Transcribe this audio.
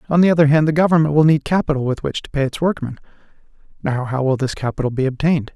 On the other hand, the government will need capital with which to pay its workmen. Now, how will this capital be obtained?